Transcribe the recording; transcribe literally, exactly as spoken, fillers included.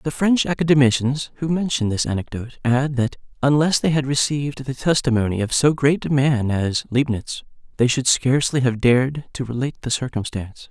The French academicians who mention this anecdote add that unless they had received the testimony of so great a man as Leibniz, they should scarcely have dared to relate the circumstance.